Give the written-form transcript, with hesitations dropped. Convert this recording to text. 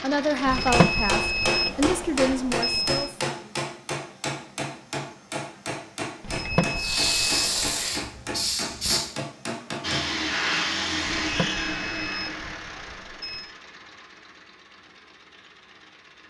Another half hour passed, and Mr. Dinsmore still